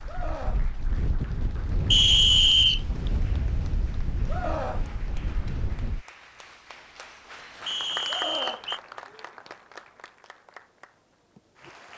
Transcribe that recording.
(no speech)